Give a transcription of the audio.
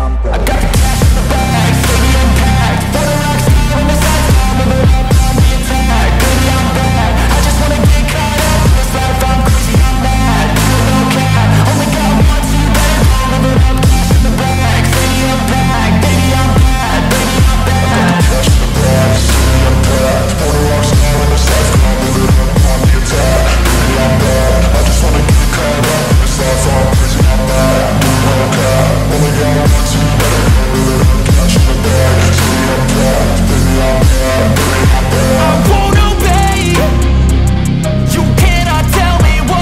(no speech)